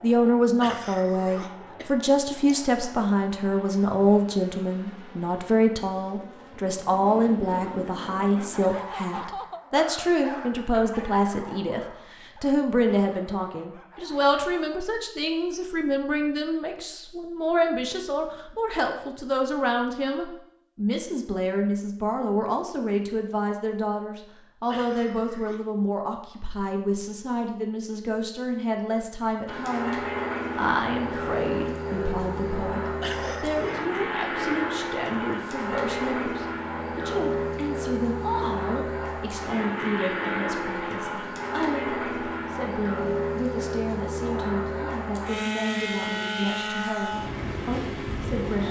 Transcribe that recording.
The owner was not far away, for just a few steps behind her was an old gentleman, not very tall, dressed all in black with a high silk hat. "That's true," interposed the placid Edith, to whom Brenda had been talking. "It is well to remember such things, if remembering them makes one more ambitious or more helpful to those around him." Mrs. Blair and Mrs. Barlow were also ready to advise their daughters, although they both were a little more occupied with society than Mrs. Gostar, and had less time at home. "I am afraid," replied the poet, "there is no absolute standard for verse makers." "But you will answer them all!" exclaimed Edith almost breathlessly. "Oh," said Brenda, with a stare that seemed to imply that this man did not mean much to her. "Oh," said Brenda.